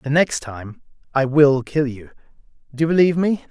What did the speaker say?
The next time, I will kill you. Do you believe me?